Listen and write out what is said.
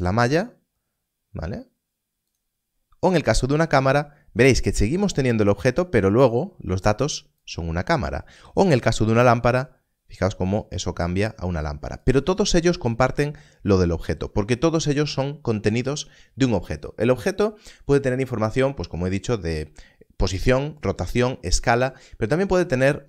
la malla, ¿vale? O en el caso de una cámara, veréis que seguimos teniendo el objeto, pero luego los datos son una cámara. O en el caso de una lámpara, fijaos cómo eso cambia a una lámpara. Pero todos ellos comparten lo del objeto, porque todos ellos son contenidos de un objeto. El objeto puede tener información, pues como he dicho, de posición, rotación, escala, pero también puede tener